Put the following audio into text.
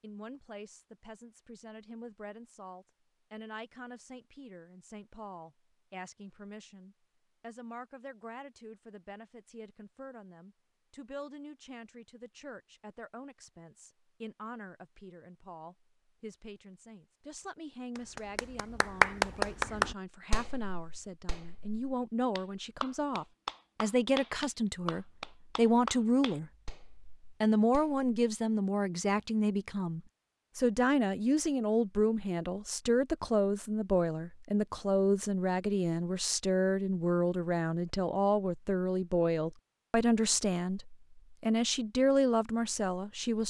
In one place the peasants presented him with bread and salt, and an icon of St. Peter and St. Paul, asking permission, as a mark of their gratitude for the benefits he had conferred on them, to build a new chantry to the church at their own expense in honor of Peter and Paul, his patron saints. "Just let me hang Miss Raggedy on the lawn in the bright sunshine for half an hour," said Dinah, "and you won't know her when she comes off. As they get accustomed to her, they want to rule her. And the more one gives them, the more exacting they become." So Dinah, using an old broom handle, stirred the clothes in the boiler, and the clothes in Raggedy Ann were stirred and whirled around until all were thoroughly boiled. Quite understand. And as she dearly loved Marcella, she was